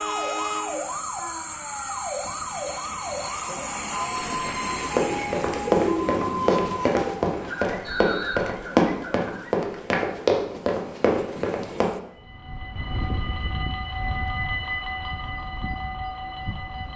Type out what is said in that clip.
(no speech)